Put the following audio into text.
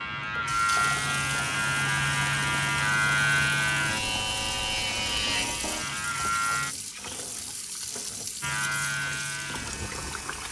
(no speech)